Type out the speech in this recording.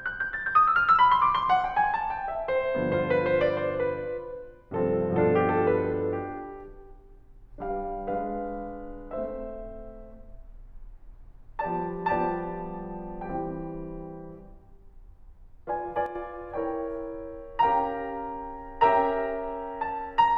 (no speech)